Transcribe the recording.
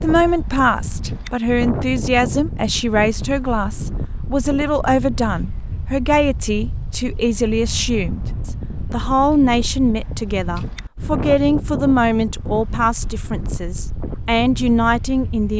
The moment passed, but her enthusiasm, as she raised her glass, was a little overdone, her gaiety too easily assumed. The whole nation met together, forgetting for the moment all past differences, and uniting in the